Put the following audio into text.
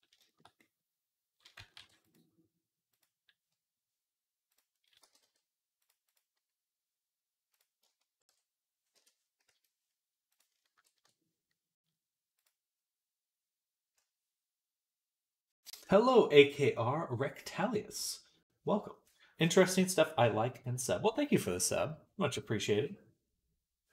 Hello, AKR Rectalius. Welcome. Interesting stuff. I like and sub. Well, thank you for the sub. Much appreciated.